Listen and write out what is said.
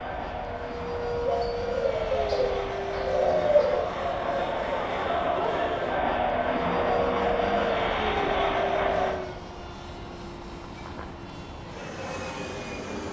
(no speech)